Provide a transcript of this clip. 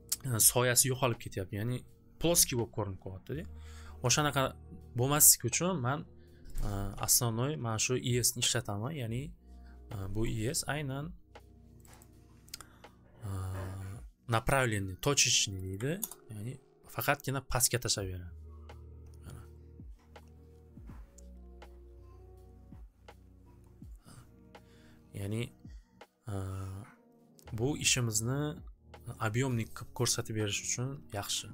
soyasi yo'qolib ketyapti, ya'ni ploskiy bo'lib ko'rinib qolyapti-da. O'shanaqa bo'lmasligi uchun men основной mana shu ES ni ishlataman, ya'ni bu ES aynan направленный, точечный deydi, ya'ni faqatgina pastga tashlab beradi. Ya'ni bu ishimizni объемный qilib ko'rsatib berish uchun yaxshi.